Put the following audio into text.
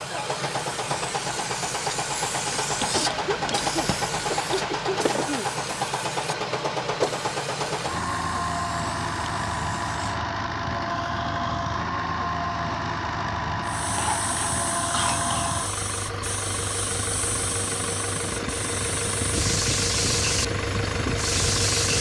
(no speech)